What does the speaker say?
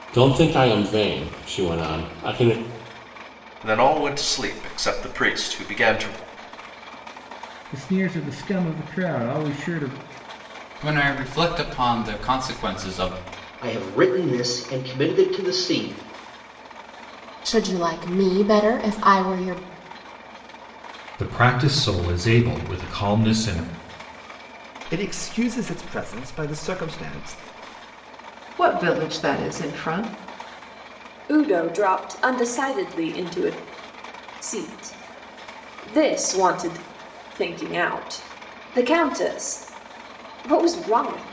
Don't think I am vain, she went on. I can... And then all went to sleep, except the priest, who began to... The sneers of the scum of the crowd, always sure to... When I reflect upon the consequences of... I have written this and committed it to the sea. Should you like me better if I were your... The practiced soul is able, with a calmness and... It excuses its presence by the circumstance. What village that is in front? Udo dropped undecidedly into a seat. This wanted thinking out. The Countess. What was wrong with